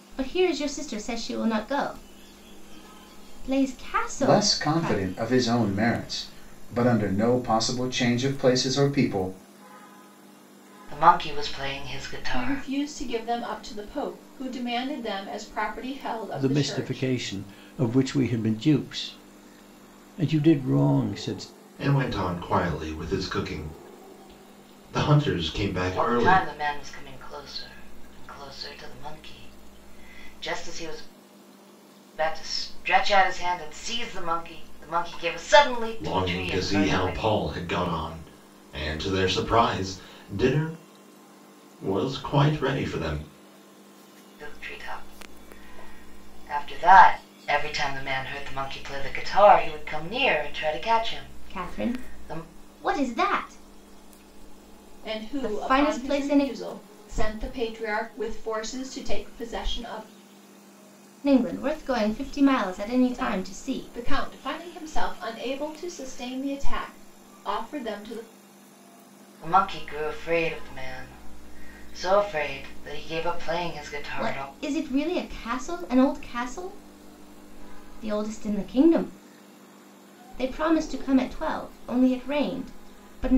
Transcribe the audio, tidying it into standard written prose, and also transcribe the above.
But here is your sister says she will not go. Blaise Castle! Less confident of his own merits, but under no possible change of places or people. The monkey was playing his guitar. He refused to give them up to the Pope, who demanded them as property held of the church. The mystification of which we had been dupes. And you did wrong, said... And went on quietly with his cooking. The hunters came back early. All the time the man was coming closer and closer to the monkey. Just as he was about to stretch out his hand and seize the monkey gave a sudden leap to the tree. Longing to see how Paul had gone on, and to their surprise, dinner was quite ready for them. To the treetop. After that, every time the man heard the monkey play the guitar, he would come near and try to catch him. Catherine, what is that? And who, the finest place in refusal, sent the patriarch with forces to take possession of England, worth going 50 miles at any time to see. The Count, finding himself unable to sustain the attack, offered them to the... The monkey grew afraid of the man, so afraid that he gave up playing his guitar. What? Is it really a castle? An old castle? The oldest in the kingdom. They promised to come at 12, only it rained.